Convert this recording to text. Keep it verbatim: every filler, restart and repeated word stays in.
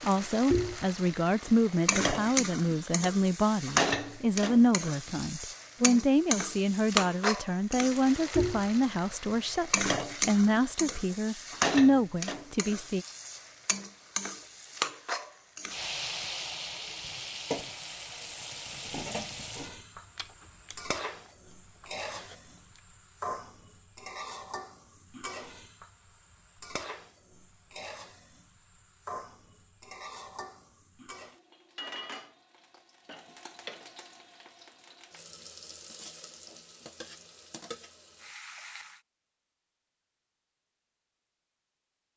Also, as regards movement, the power that moves the heavenly bodies is of a nobler kind. When Dame Ilse and her daughter returned, they wondered to find the house door shut, and Master Peter nowhere to be seen.